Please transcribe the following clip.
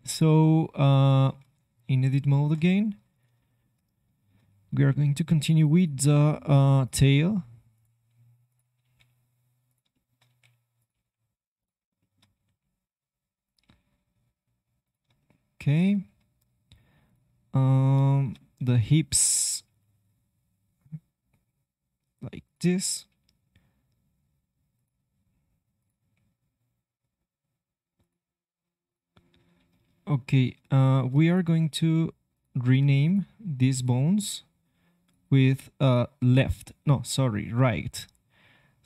So in edit mode again, we are going to continue with the tail. Okay. The hips like this. Okay, we are going to rename these bones with right.